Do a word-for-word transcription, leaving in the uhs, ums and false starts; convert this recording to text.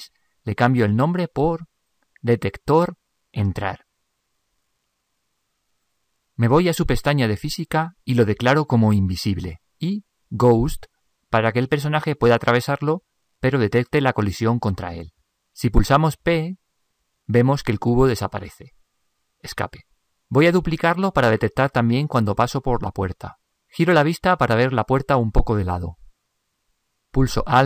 Le cambio el nombre por detector entrar. Me voy a su pestaña de física y lo declaro como invisible. Y Ghost para que el personaje pueda atravesarlo pero detecte la colisión contra él. Si pulsamos P, vemos que el cubo desaparece. Escape. Voy a duplicarlo para detectar también cuando paso por la puerta. Giro la vista para ver la puerta un poco de lado. Pulso Alt